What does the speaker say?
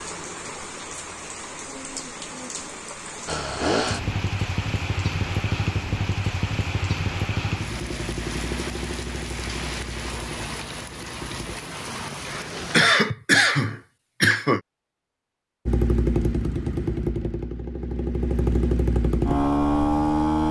(no speech)